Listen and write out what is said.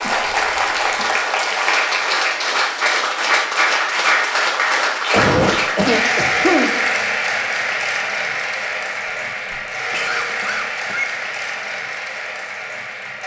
(no speech)